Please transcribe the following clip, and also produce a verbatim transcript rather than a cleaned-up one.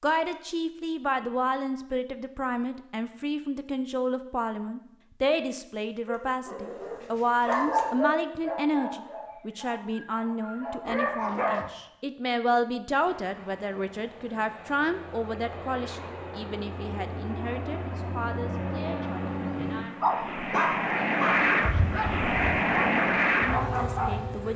Guided chiefly by the violent spirit of the primate and free from the control of Parliament, they displayed a rapacity, a violence, a malignant energy, which had been unknown to any former age. It may well be doubted whether Richard could have triumphed over that coalition, even if he had inherited his father's clear choice and iron. Not escape the